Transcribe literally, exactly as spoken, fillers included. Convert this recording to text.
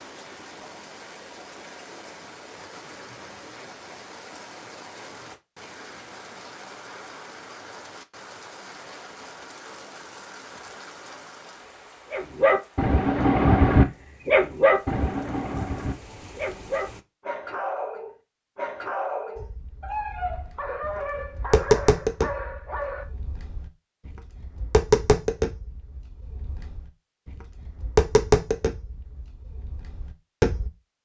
(no speech)